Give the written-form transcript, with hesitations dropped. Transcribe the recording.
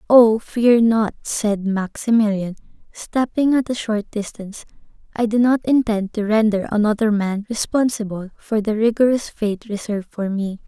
"Oh, fear not," said Maximilian, stepping at a short distance. "I do not intend to render another man responsible for the rigorous fate reserved for me."